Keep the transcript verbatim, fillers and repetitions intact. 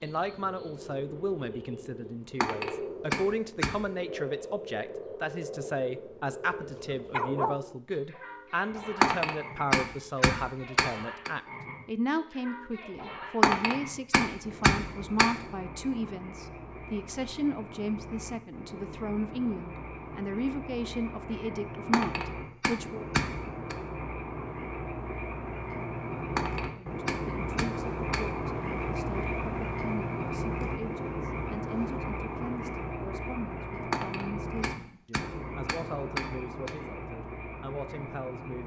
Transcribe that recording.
In like manner also, the will may be considered in two ways, according to the common nature of its object, that is to say, as appetitive of universal good, and as the determinate power of the soul having a determinate act. It now came quickly, for the year sixteen eighty-five was marked by two events, the accession of James the Second to the throne of England, and the revocation of the Edict of Nantes, which were as what alters moves what is altered, and what impels moves